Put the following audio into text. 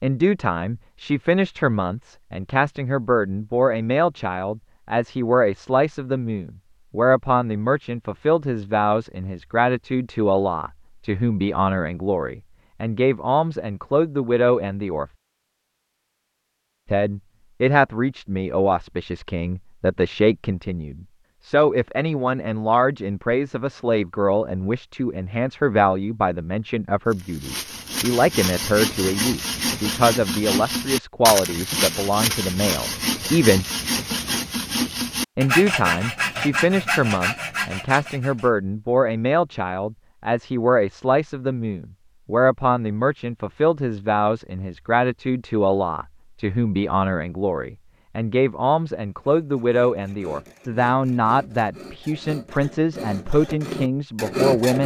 In due time she finished her months, and casting her burden, bore a male child, as he were a slice of the moon. Whereupon the merchant fulfilled his vows in his gratitude to Allah, to whom be honor and glory, and gave alms and clothed the widow and the orphan. It hath reached me, O auspicious king, that the Sheikh continued, so if any one enlarge in praise of a slave girl and wish to enhance her value by the mention of her beauty, he likeneth her to a youth, because of the illustrious qualities that belong to the male. Even in due time she finished her month, and casting her burden, bore a male child, as he were a slice of the moon. Whereupon the merchant fulfilled his vows in his gratitude to Allah, to whom be honor and glory, and gave alms and clothed the widow and the orphan. Thou not that puissant princes and potent kings before women